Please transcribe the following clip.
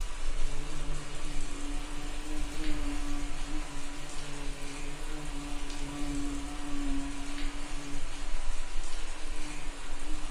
(no speech)